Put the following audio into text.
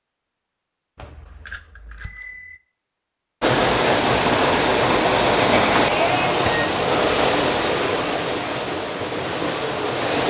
(no speech)